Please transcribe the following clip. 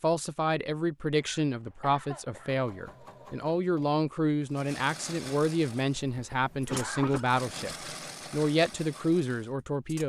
falsified every prediction of the prophets of failure. In all your long cruise, not an accident worthy of mention has happened to a single battleship, nor yet to the cruisers or torpedoes.